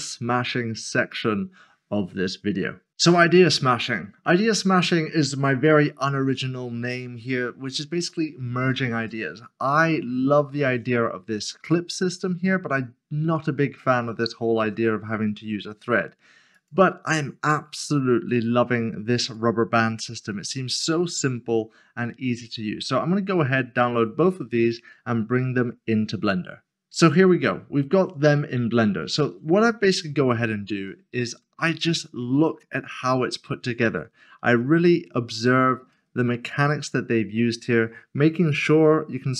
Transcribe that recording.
smashing section of this video. So idea smashing. Idea smashing is my very unoriginal name here, which is basically merging ideas. I love the idea of this clip system here, but I'm not a big fan of this whole idea of having to use a thread. But I'm absolutely loving this rubber band system. It seems so simple and easy to use. So I'm going to go ahead, download both of these and bring them into Blender. So here we go. We've got them in Blender. So what I basically go ahead and do is I just look at how it's put together. I really observe the mechanics that they've used here, making sure you can